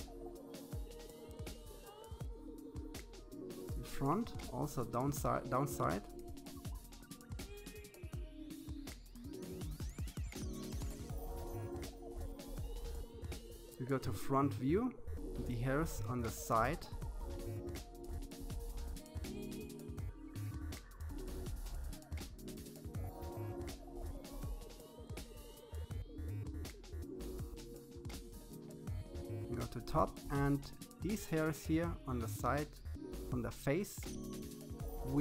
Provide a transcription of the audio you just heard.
In front, also downside. We go to front view, the hairs on the side. We go to top, and these hairs here on the side, on the face,